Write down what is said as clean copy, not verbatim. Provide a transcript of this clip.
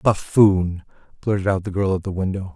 "Buffoon," blurted out the girl at the window.